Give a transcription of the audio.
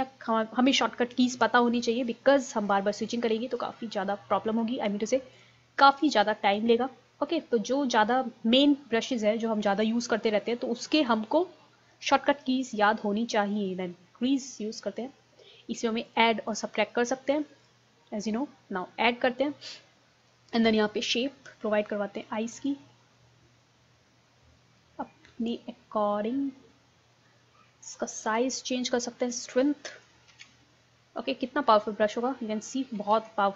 हमें shortcut keys पता होनी चाहिए, बिकॉज हम बार बार स्विचिंग करेंगे तो काफ़ी ज़्यादा प्रॉब्लम होगी, आई मीन टू से काफ़ी ज़्यादा टाइम लेगा। ओके, तो जो ज़्यादा मेन ब्रशेज़ है जो हम ज़्यादा यूज़ करते रहते हैं तो उसके हमको शॉर्टकट कीज़ याद होनी चाहिए व्हेन क्रीज यूज़ करते हैं। इसमें हमें ऐड और सब्ट्रैक्ट कर सकते हैं, as you know. Now add करते हैं एंड देन यहाँ पे शेप प्रोवाइड करवाते हैं आइज़ की अपनी अकॉर्डिंग। इसका साइज चेंज कर सकते हैं, स्ट्रेंथ। ओके, कितना पावरफुल ब्रश होगा, यू कैन सी, बहुत पावरफुल